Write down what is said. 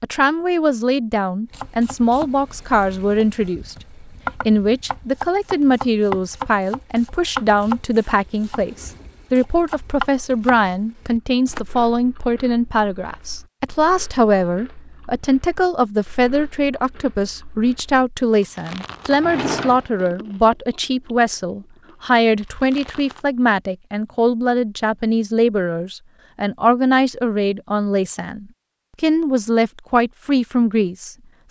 A tramway was laid down and small box cars were introduced, in which the collected material was piled and pushed down to the packing place. The report of Professor Bryan contains the following pertinent paragraphs. At last, however, a tentacle of the feather-trade octopus reached out to Laysan. Flemmer the slaughterer bought a cheap vessel, hired 23 phlegmatic and cold-blooded Japanese laborers, and organized a raid on Laysan. Kin was left quite free from grease,